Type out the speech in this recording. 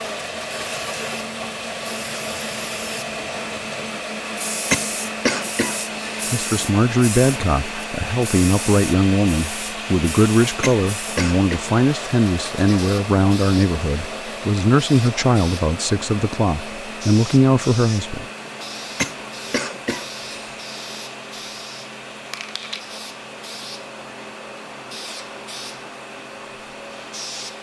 Mistress Marjorie Babcock, a healthy and upright young woman with a good rich color and one of the finest hen roosts anywhere around our neighborhood, was nursing her child about 6 of the clock and looking out for her husband.